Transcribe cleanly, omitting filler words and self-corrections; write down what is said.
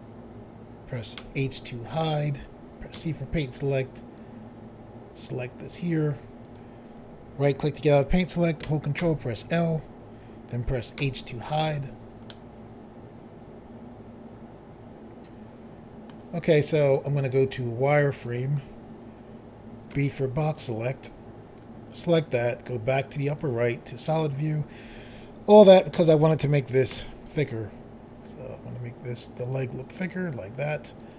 Press H to hide. Press C for paint select. Select this here. Right click to get out of paint select. Hold Control, press L. Then press H to hide. Okay, so I'm going to go to wireframe. B for box select. Select that. Go back to the upper right to solid view. All that because I wanted to make this thicker. So I'm going to make this the leg look thicker like that.